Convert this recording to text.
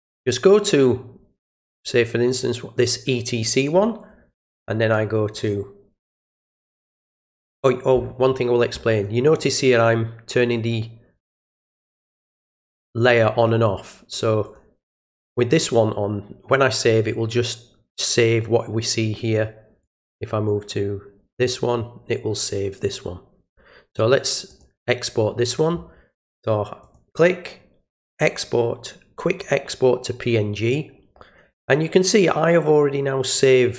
just go to, say for instance, this ETC one, and then I go to, one thing I will explain. You notice here I'm turning the layer on and off. So with this one on, when I save, it will just save what we see here. If I move to this one, it will save this one. So let's export this one. So click export, quick export to PNG. And you can see I have already now saved